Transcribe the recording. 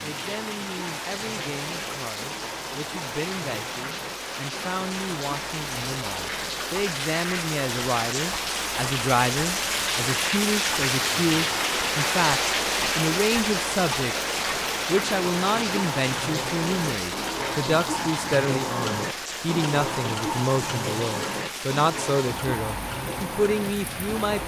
examining every game of cards which had been invented, and found me wanting in them all. They examined me as a rider, as a driver, as a shootist, as a cubist, in fact, in a range of subjects which I will not even venture to enumerate. The ducks flew steadily on, heeding nothing of the commotion below, but not so the turtle, who putting me through my